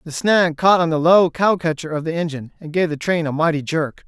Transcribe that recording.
The snag caught on the low cowcatcher of the engine and gave the train a mighty jerk.